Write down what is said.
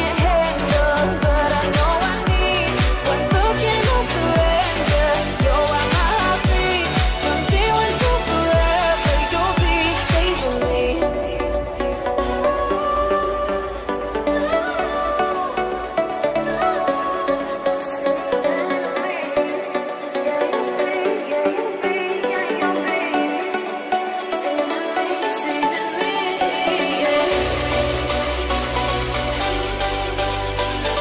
(no speech)